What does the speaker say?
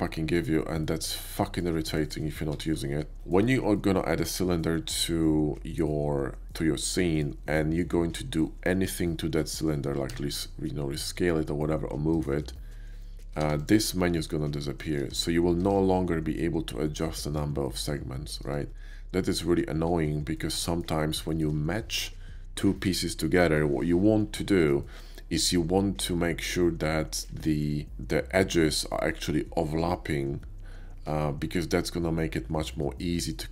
fucking give you, and that's fucking irritating if you're not using it. When you are gonna add a cylinder to your scene and you're going to do anything to that cylinder, like rescale it or whatever, or move it, this menu is gonna disappear, so you will no longer be able to adjust the number of segments, right? That is really annoying, because sometimes when you match two pieces together, what you want to do is you want to make sure that the edges are actually overlapping, because that's gonna make it much more easy to